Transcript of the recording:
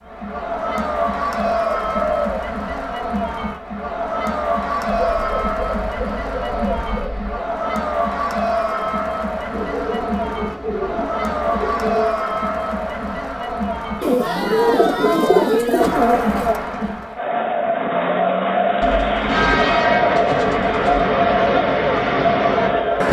(no speech)